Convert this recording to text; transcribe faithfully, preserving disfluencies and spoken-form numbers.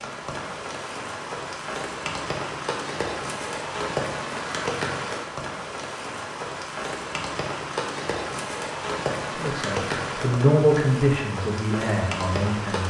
The normal conditions of the air are maintained.